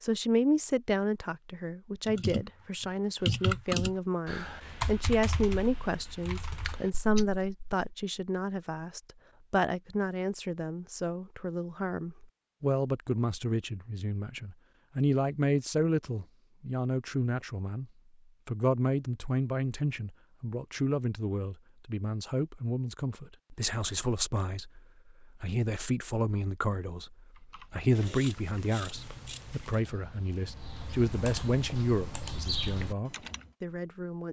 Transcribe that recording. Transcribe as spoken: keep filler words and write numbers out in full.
So she made me sit down and talk to her, which I did, for shyness was no failing of mine, and she asked me many questions, and some that I thought she should not have asked, but I could not answer them, so 'twere little harm. Well, but good Master Richard, resumed Matcham, and ye like maids so little, ye are no true natural man, for God made them twain by intention, and brought true love into the world, to be man's hope and woman's comfort. This house is full of spies. I hear their feet follow me in the corridors. I hear them breathe behind the arras. But pray for her, an ye list. She was the best wench in Europe, was this Joan of Arc. The Red Room